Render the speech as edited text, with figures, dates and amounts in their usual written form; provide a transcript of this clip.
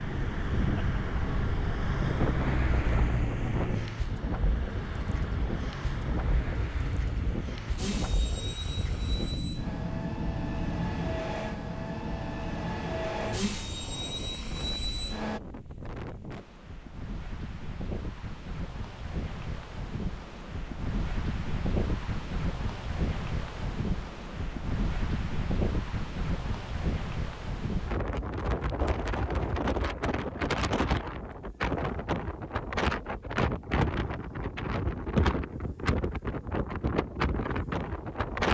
(no speech)